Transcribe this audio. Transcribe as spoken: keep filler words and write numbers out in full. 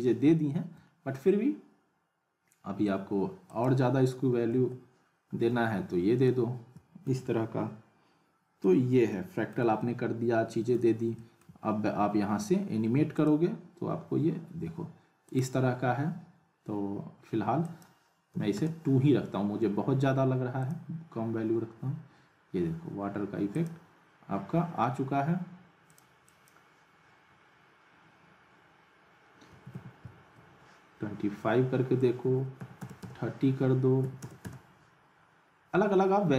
चीज़ें दे दी हैं, बट फिर भी अभी आपको और ज़्यादा इसको वैल्यू देना है तो ये दे दो इस तरह का। तो ये है फ्रैक्टल आपने कर दिया, चीज़ें दे दी। अब आप यहाँ से एनिमेट करोगे तो आपको ये देखो इस तरह का है। तो फिलहाल मैं इसे टू ही रखता हूँ, मुझे बहुत ज़्यादा लग रहा है, कम वैल्यू रखता हूँ। ये देखो वाटर का इफेक्ट आपका आ चुका है। पच्चीस करके देखो, तीस कर दो, अलग अलग आप